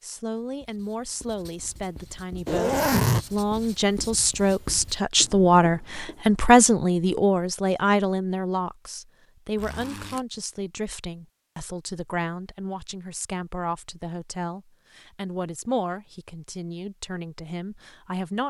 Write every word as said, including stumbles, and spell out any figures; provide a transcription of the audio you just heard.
Slowly and more slowly sped the tiny boat. Long, gentle strokes touched the water, and presently the oars lay idle in their locks. They were unconsciously drifting Ethel to the ground and watching her scamper off to the hotel. And what is more, he continued, turning to him, I have not